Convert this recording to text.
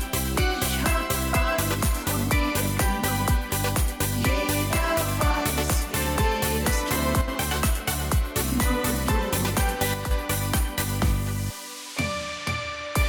(no speech)